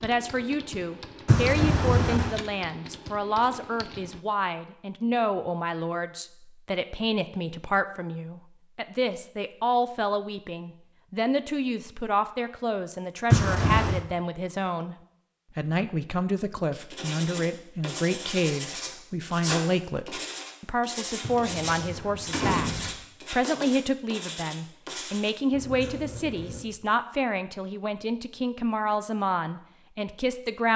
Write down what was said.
But as for you two, fare ye forth into the lands, for Allah's earth is wide, and know, O my lords, that it paineth me to part from you." At this they all fell a weeping. Then the two youths put off their clothes and the treasurer habited them with his own. At night we come to the cliff, and under it, in a great cave, we find a lakelet. The parcels before him on his horse's back. Presently he took leave of them, and making his way to the city, ceased not faring till he went in to King Kamar al Zaman and kissed the ground